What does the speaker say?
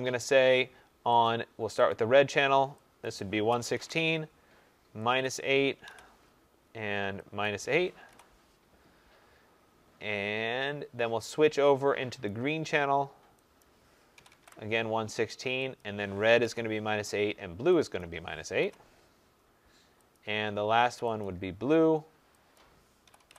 I'm going to say we'll start with the red channel. This would be 116, -8, and -8. And then we'll switch over into the green channel. Again, 116, and then red is going to be -8, and blue is going to be -8. And the last one would be blue,